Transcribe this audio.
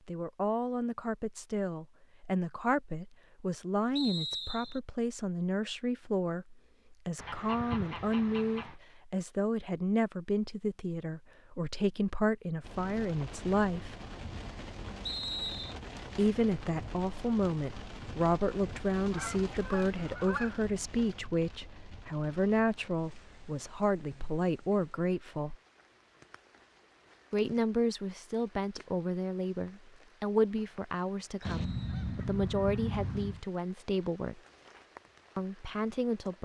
They were all on the carpet still, and the carpet was lying in its proper place on the nursery floor, as calm and unmoved as though it had never been to the theater or taken part in a fire in its life. Even at that awful moment, Robert looked round to see if the bird had overheard a speech which, however natural, was hardly polite or grateful. Great numbers were still bent over their labor, and would be for hours to come, but the majority had leave to wend stable work, panting until